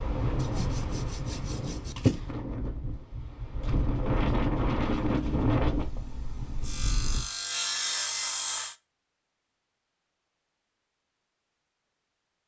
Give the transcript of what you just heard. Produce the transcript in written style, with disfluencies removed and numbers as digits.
(no speech)